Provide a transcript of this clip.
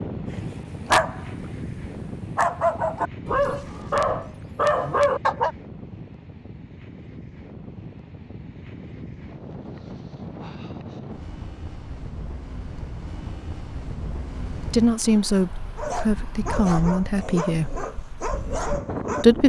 Did not seem so perfectly calm and happy here. Did